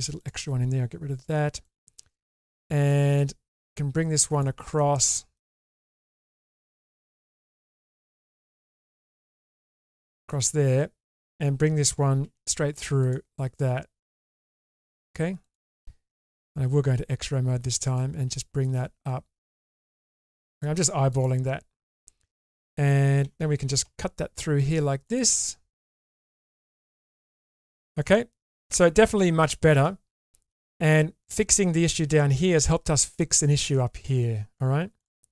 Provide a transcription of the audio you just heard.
There's a little extra one in there. I'll get rid of that. And can bring this one across. Across there. And bring this one straight through like that. Okay. And I will go into X-ray mode this time and just bring that up. I'm just eyeballing that. And then we can just cut that through here like this. Okay, so definitely much better. And fixing the issue down here has helped us fix an issue up here, all right?